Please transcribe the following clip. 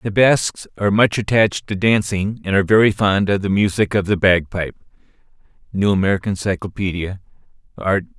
The Basques are much attached to dancing and are very fond of the music of the bagpipe. New American Encyclopedia, Art